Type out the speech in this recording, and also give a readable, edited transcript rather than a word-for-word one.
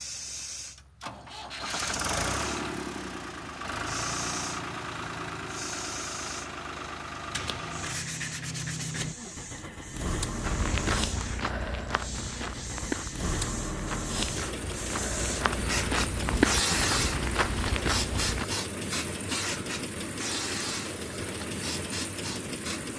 (no speech)